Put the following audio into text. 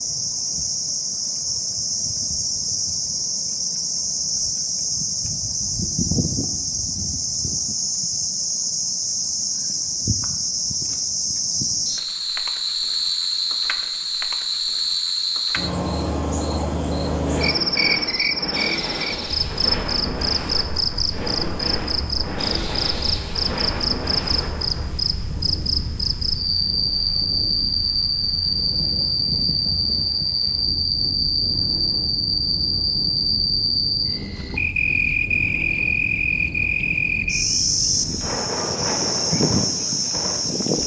(no speech)